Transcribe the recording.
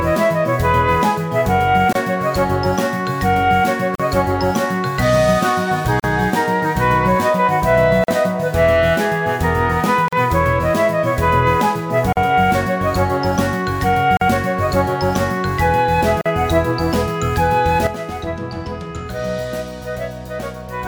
(no speech)